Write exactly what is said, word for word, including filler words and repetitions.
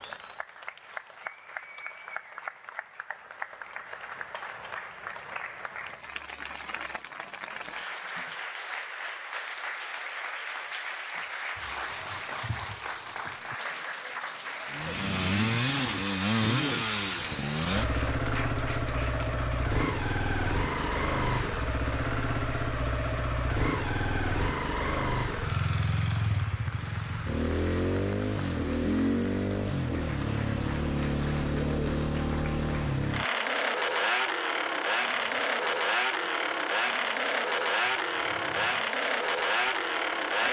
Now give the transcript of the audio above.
(no speech)